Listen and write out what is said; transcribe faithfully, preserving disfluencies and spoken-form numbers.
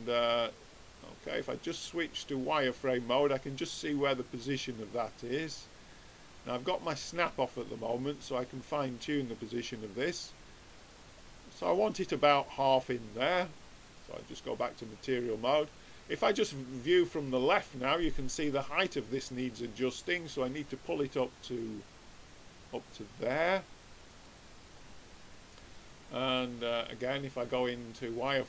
uh, okay, if I just switch to wireframe mode, I can just see where the position of that is. Now I've got my snap off at the moment, so I can fine tune the position of this. So I want it about half in there, so I just go back to material mode. If I just view from the left now, you can see the height of this needs adjusting, so I need to pull it up to up to there. And uh, again, if I go into wire